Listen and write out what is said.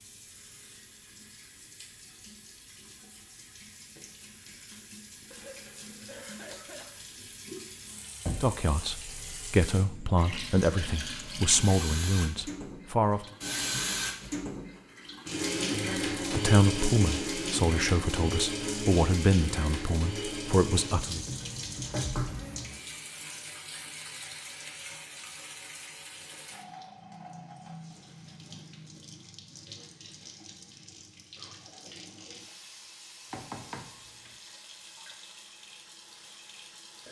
Dockyards, ghetto, plant, and everything were smouldering ruins, far off. The town of Pullman, Soldier Chauffeur told us, or what had been the town of Pullman, for it was utterly.